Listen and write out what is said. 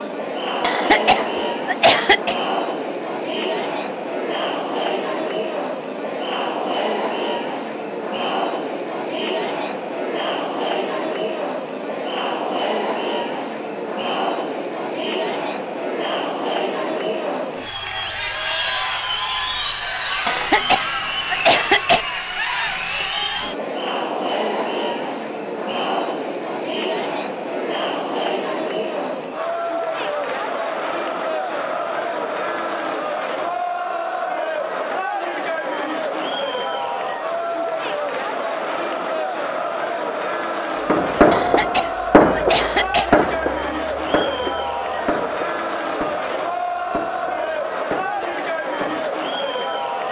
(no speech)